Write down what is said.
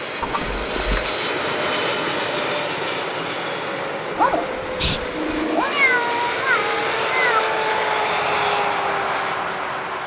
(no speech)